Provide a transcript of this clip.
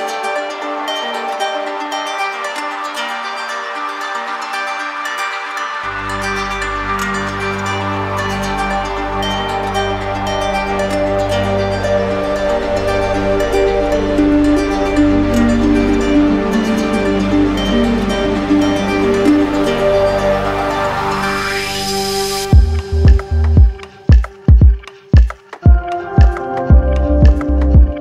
(no speech)